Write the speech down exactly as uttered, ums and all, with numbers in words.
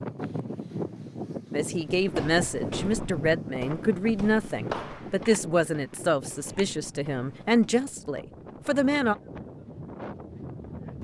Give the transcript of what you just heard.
As he gave the message, Mister Redmayne could read nothing, but this wasn't itself suspicious to him, and justly, for the man